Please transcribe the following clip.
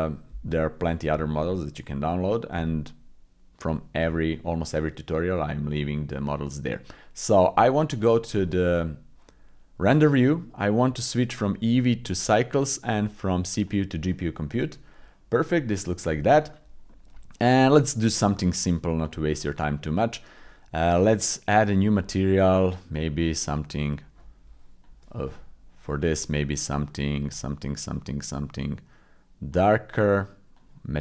There are plenty other models that you can download, and from almost every tutorial I'm leaving the models there. So I want to go to the render view. I want to switch from Eevee to cycles and from CPU to GPU compute. Perfect, this looks like that. And let's do something simple, not to waste your time too much. Let's add a new material, maybe something for this, maybe something darker